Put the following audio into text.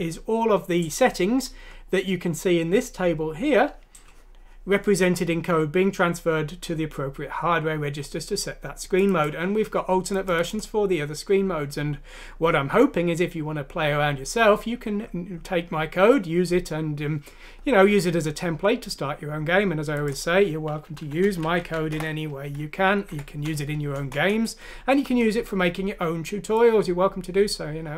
is all of the settings that you can see in this table here, represented in code, being transferred to the appropriate hardware registers to set that screen mode. And we've got alternate versions for the other screen modes. And what I'm hoping is, if you want to play around yourself, you can take my code, use it, and you know, use it as a template to start your own game. And as I always say, you're welcome to use my code in any way you can. You can use it in your own games, and you can use it for making your own tutorials. You're welcome to do so, you know.